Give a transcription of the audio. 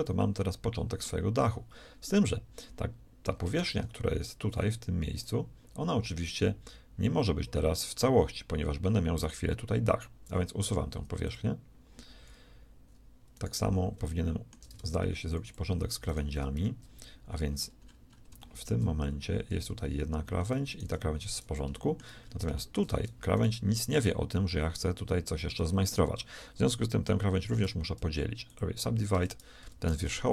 to mam teraz początek swojego dachu. Z tym, że ta powierzchnia, która jest tutaj, w tym miejscu, ona oczywiście nie może być teraz w całości, ponieważ będę miał za chwilę tutaj dach. A więc usuwam tę powierzchnię. Tak samo powinienem, zdaje się, zrobić porządek z krawędziami, a więc w tym momencie jest tutaj jedna krawędź i ta krawędź jest w porządku, natomiast tutaj krawędź nic nie wie o tym, że ja chcę tutaj coś jeszcze zmajstrować. W związku z tym tę krawędź również muszę podzielić. Robię subdivide, ten wierzchołek